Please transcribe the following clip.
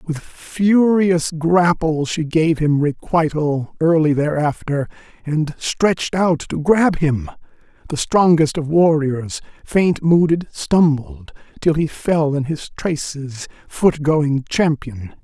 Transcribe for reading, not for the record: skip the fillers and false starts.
With furious grapple she gave him requital early thereafter, and stretched out to grab him. The strongest of warriors, faint-mooded, stumbled, till he fell in his traces, foot-going champion.